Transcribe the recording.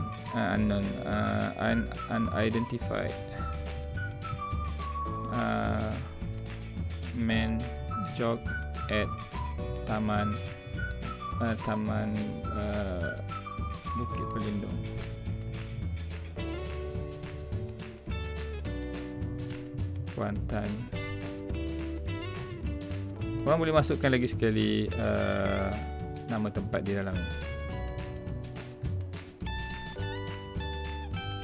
unknown, unidentified man jog at Taman Bukit Pelindung. Kuantan. Korang boleh masukkan lagi sekali nama tempat di dalam.